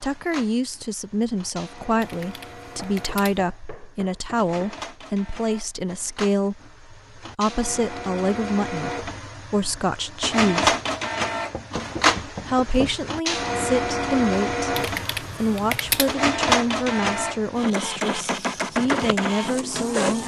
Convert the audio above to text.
Tucker used to submit himself quietly to be tied up in a towel and placed in a scale opposite a leg of mutton or Scotch cheese. How patiently sit and wait and watch for the return of her master or mistress, be they never so long